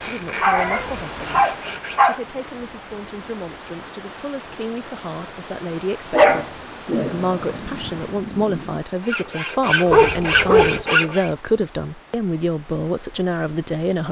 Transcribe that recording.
would not care enough for her friend. She had taken Mrs. Thornton's remonstrance to the full as keenly to heart as that lady expected, and Margaret's passion at once mollified her visitor far more than any silence or reserve could have done. "Again with your bull at such an hour of the day in a